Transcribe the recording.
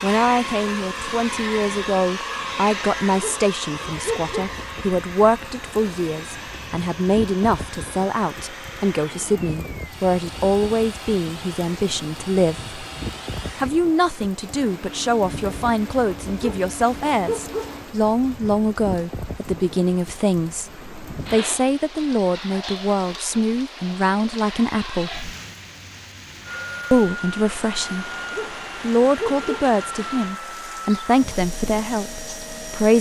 When I came here 20 years ago, I got my station from a squatter who had worked it for years and had made enough to sell out and go to Sydney, where it had always been his ambition to live. Have you nothing to do but show off your fine clothes and give yourself airs? Long, long ago, at the beginning of things, they say that the Lord made the world smooth and round like an apple, cool and refreshing. The Lord called the birds to him and thanked them for their help.